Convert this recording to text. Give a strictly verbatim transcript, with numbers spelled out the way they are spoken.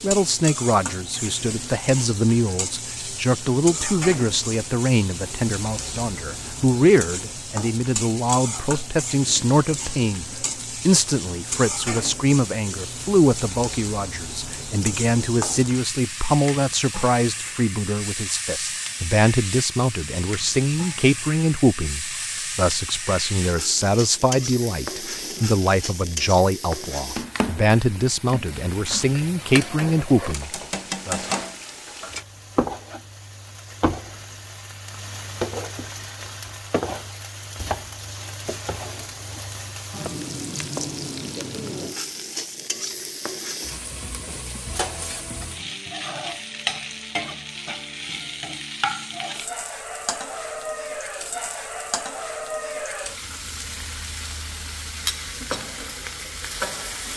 Rattlesnake Rogers, who stood at the heads of the mules, jerked a little too vigorously at the rein of the tender-mouthed Donder, who reared and emitted a loud, protesting snort of pain. Instantly, Fritz, with a scream of anger, flew at the bulky Rogers and began to assiduously pummel that surprised freebooter with his fist. The band had dismounted and were singing, capering, and whooping, thus expressing their satisfied delight in the life of a jolly outlaw. The band had dismounted and were singing, capering, and whooping, thus